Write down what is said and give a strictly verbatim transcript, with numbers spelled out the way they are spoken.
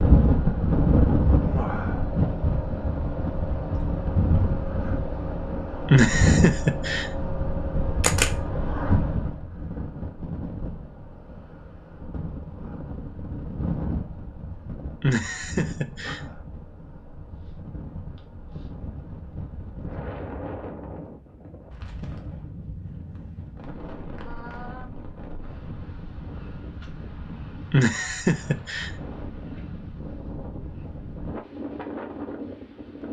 (no speech)